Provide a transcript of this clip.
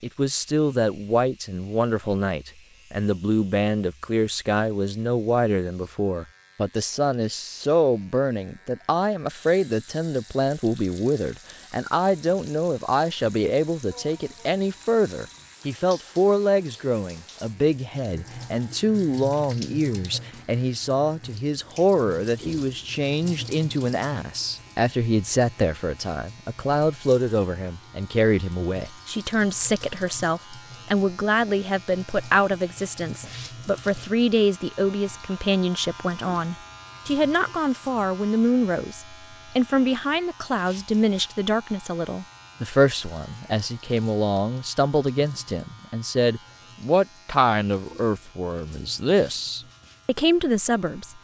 It was still that white and wonderful night, and the blue band of clear sky was no wider than before. But the sun is so burning that I am afraid the tender plant will be withered, and I don't know if I shall be able to take it any further." He felt 4 legs growing, a big head, and 2 long ears, and he saw to his horror that he was changed into an ass. After he had sat there for a time, a cloud floated over him and carried him away. She turned sick at herself, and would gladly have been put out of existence, but for 3 days the odious companionship went on. She had not gone far when the moon rose, and from behind the clouds diminished the darkness a little. The first one, as he came along, stumbled against him, and said, "What kind of earthworm is this?" They came to the suburbs,